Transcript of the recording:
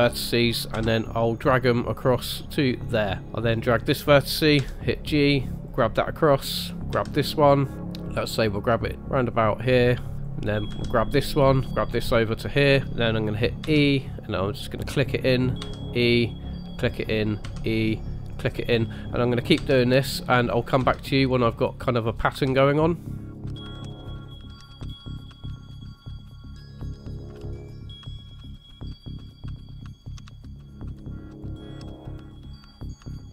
vertices, and then I'll drag them across to there. I'll then drag this vertice, hit G, grab that across, grab this one. Let's say we'll grab it round about here, and then we'll grab this one, grab this over to here, and then I'm going to hit E, and I'm just going to click it in, E, click it in, E, click it in, and I'm going to keep doing this, and I'll come back to you when I've got kind of a pattern going on.